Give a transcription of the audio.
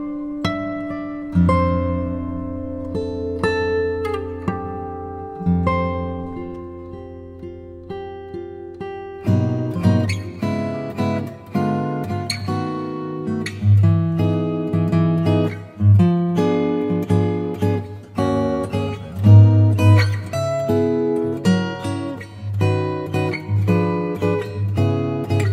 (no speech)